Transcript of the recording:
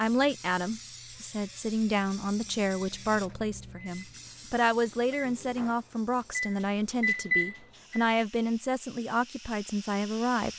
"I'm late, Adam," he said, sitting down on the chair which Bartle placed for him. "But I was later in setting off from Broxton than I intended to be, and I have been incessantly occupied since I have arrived.